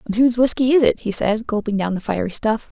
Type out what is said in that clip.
"And whose whiskey is it?" he said, gulping down the fiery stuff.